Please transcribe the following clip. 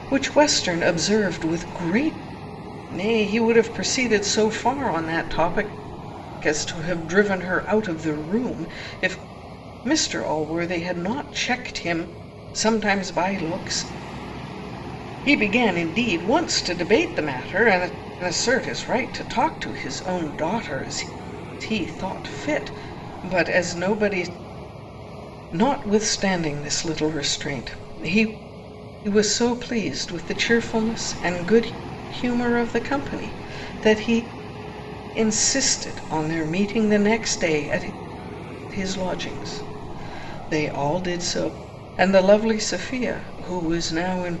which Western observed with great, nay, he would have proceeded so far on that topic as to have driven her out of the room, if Mr Allworthy had not checked him, sometimes by looks. He began, indeed, once to debate the matter, and assert his right to talk to his own daughter as he thought fit, but as nobody, notwithstanding this little restraint, he was so pleased with the cheerfulness and good humour of the company, that he insisted on their meeting the next day at his lodgings. They all did so, and the lovely Sophia, who was now in